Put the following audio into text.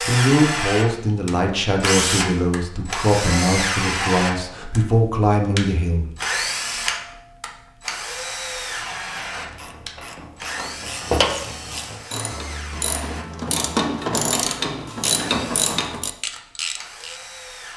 The rope paused in the light shadow of the willows to crop a mouthful of grass before climbing the hill.